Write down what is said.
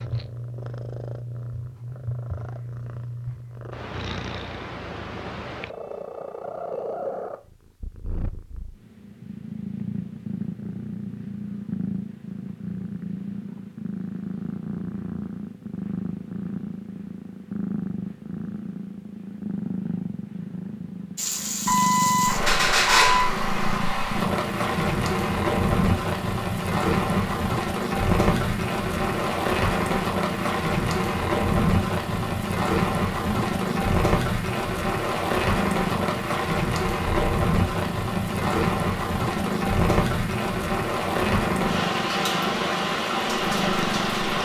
(no speech)